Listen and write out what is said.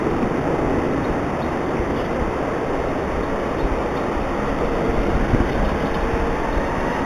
(no speech)